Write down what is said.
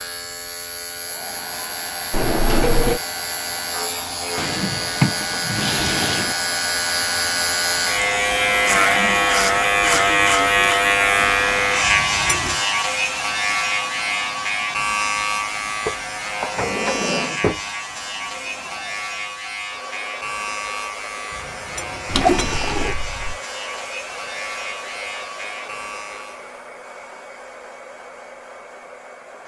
(no speech)